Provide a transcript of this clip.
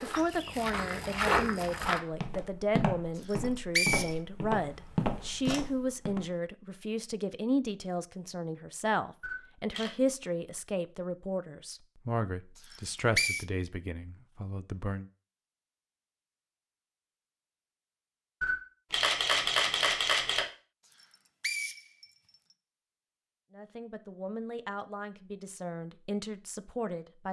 Before the coroner, it had been made public that the dead woman was in truth named Rudd. She who was injured refused to give any details concerning herself, and her history escaped the reporters. Margaret, distressed at the day's beginning, followed the burnt. Nothing but the womanly outline could be discerned, supported by